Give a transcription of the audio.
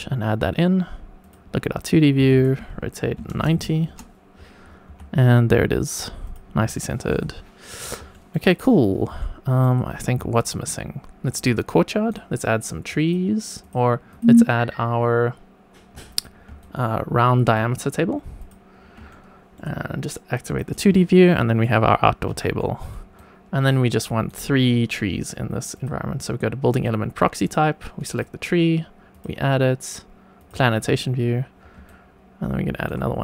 and add that in. Look at our 2D view, rotate 90, and there it is, nicely centered. Okay, cool. I think what's missing? Let's do the courtyard. Let's add some trees, or let's add our round diameter table. And just activate the 2D view, and then we have our outdoor table. And then we just want 3 trees in this environment. So we go to building element proxy type, we select the tree, we add it, plan annotation view, and then we can add another one.